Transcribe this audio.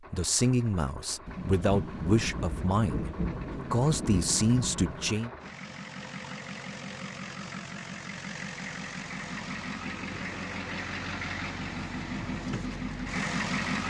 The singing mouse, without wish of mine, caused these scenes to change.